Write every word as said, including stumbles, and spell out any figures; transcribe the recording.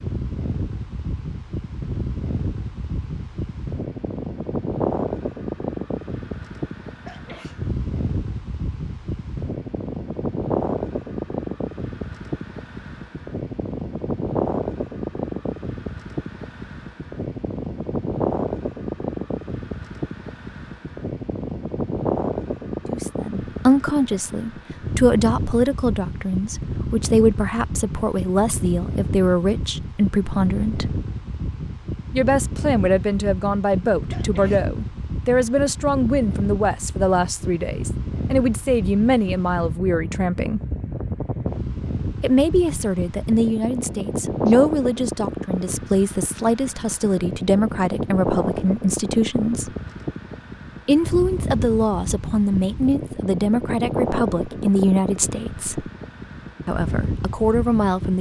Unconsciously, to adopt political doctrines which they would perhaps support with less zeal if they were rich and preponderant. Your best plan would have been to have gone by boat to Bordeaux. There has been a strong wind from the west for the last three days, and it would save you many a mile of weary tramping. It may be asserted that in the United States, no religious doctrine displays the slightest hostility to democratic and republican institutions. Influence of the laws upon the maintenance of the democratic republic in the United States. However, a quarter of a mile from the